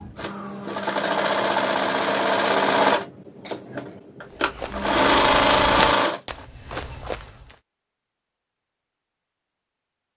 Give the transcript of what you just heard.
(no speech)